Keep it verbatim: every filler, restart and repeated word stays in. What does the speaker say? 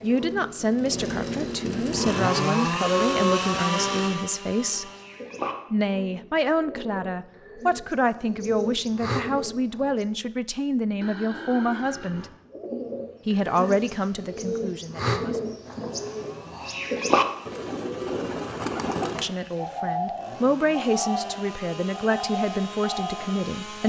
"You did not send Mister Cartwright to her?" said Rosalind, colouring, and looking earnestly in his face. "Nay, my own Clara, what could I think of your wishing that the house we dwell in should retain the name of your former husband?" He had already come to the conclusion that he must passionate old friend. Mowbray hastened to repair the neglect he had been forced into committing, and